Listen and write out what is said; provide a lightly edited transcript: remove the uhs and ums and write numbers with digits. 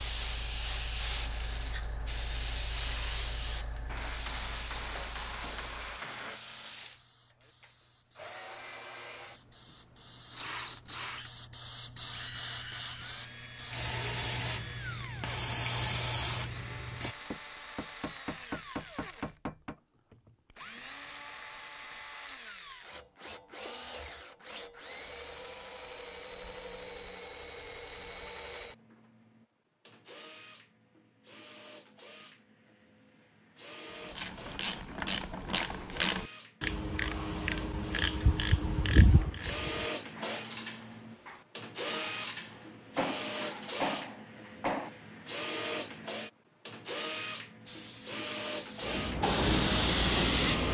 (no speech)